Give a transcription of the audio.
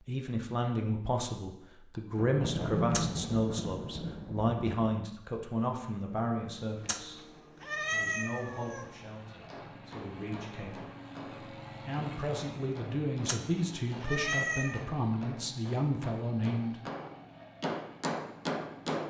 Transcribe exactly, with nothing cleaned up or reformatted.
Even if landing were possible, the grimmest crevassed snow slopes lie behind to cut one off from the barrier surface. There is no hope of shelter until we reach Cape. And presently the doings of these two pushed up into prominence a young fellow named